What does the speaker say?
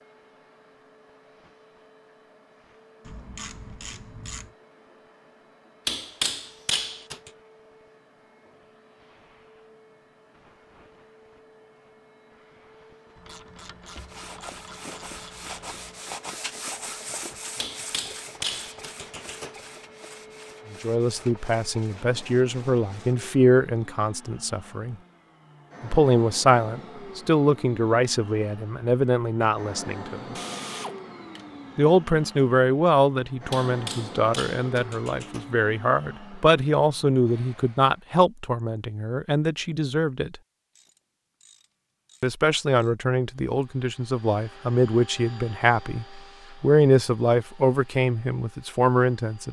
Joylessly passing the best years of her life in fear and constant suffering. Napoleon was silent, still looking derisively at him and evidently not listening to him. The old prince knew very well that he tormented his daughter and that her life was very hard, but he also knew that he could not help tormenting her and that she deserved it, especially on returning to the old conditions of life amid which he had been happy. Weariness of life overcame him with its former intensity.